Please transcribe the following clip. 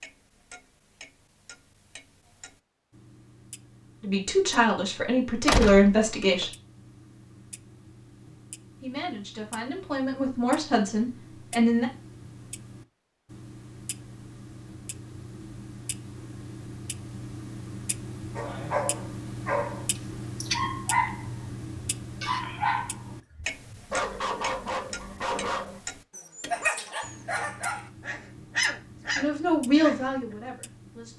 To be too childish for any particular investigation. He managed to find employment with Morse Hudson, and in that... And of no real value whatever.